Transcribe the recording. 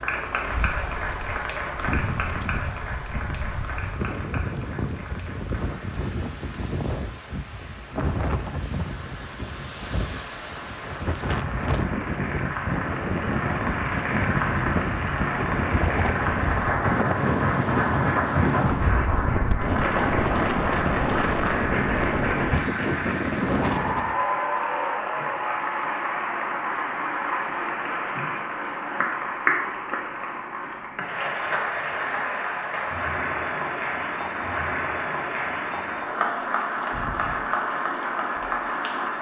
(no speech)